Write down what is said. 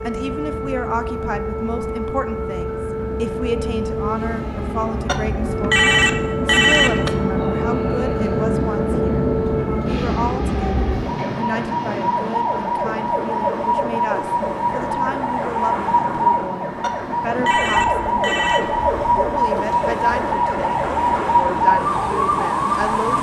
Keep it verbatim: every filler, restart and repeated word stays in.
And even if we are occupied with most important things, if we attain to honor or fall into great misfortune, still let us remember how good it was once here, when we were all together, united by a good and kind feeling which made us, for the time we were loving that poor boy, better perhaps than we. You'll believe it, I dined here today. Or dined with you, man. I loathe